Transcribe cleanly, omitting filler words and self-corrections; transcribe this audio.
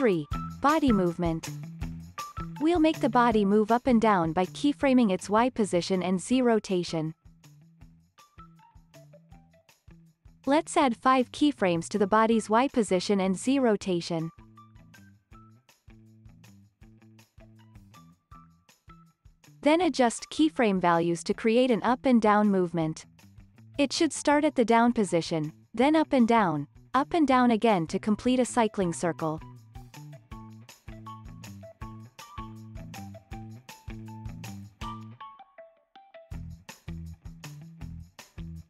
3. Body movement. We'll make the body move up and down by keyframing its Y position and Z rotation. Let's add 5 keyframes to the body's Y position and Z rotation. Then adjust keyframe values to create an up and down movement. It should start at the down position, then up and down again to complete a cycling circle.